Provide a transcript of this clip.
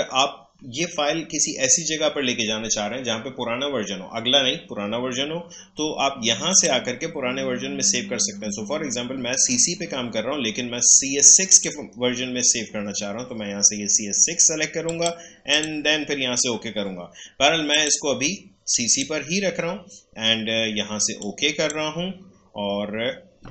आप ये फाइल किसी ऐसी जगह पर लेके जाना चाह रहे हैं जहां पे पुराना वर्जन हो, अगला नहीं पुराना वर्जन हो, तो आप यहां से आकर के पुराने वर्जन में सेव कर सकते हैं। सो फॉर एग्जांपल मैं CC पे काम कर रहा हूं लेकिन मैं CS6 के वर्जन में सेव करना चाह रहा हूं, तो मैं यहां से ये CS6 सेलेक्ट करूंगा एंड देन फिर यहां से ओके करूंगा। बहरहाल मैं इसको अभी CC पर ही रख रहा हूं एंड यहां से ओके कर रहा हूं और